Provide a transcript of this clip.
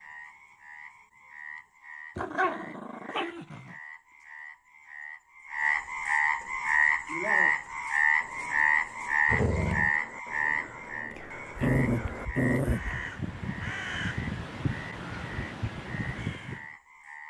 (no speech)